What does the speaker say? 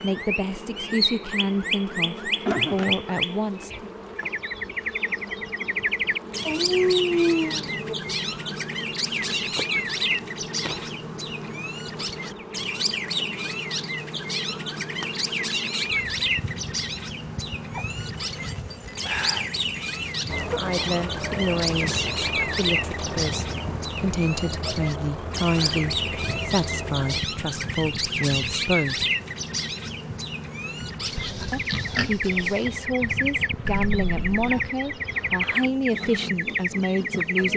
Make the best excuse you can think of for at once. Idler, ignoramus, illiterate first, contented, friendly, kindly, satisfied, trustful, well disposed. Keeping racehorses, gambling at Monaco are highly efficient as modes of losing